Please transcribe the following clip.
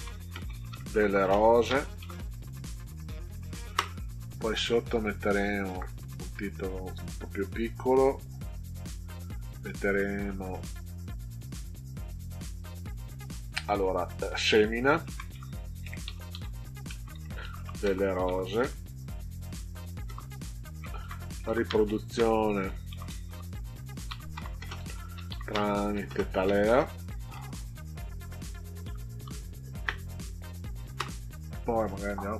delle rose, poi sotto metteremo un titolo un po' più piccolo, metteremo allora semina delle rose, riproduzione tramite Talea, poi magari andiamo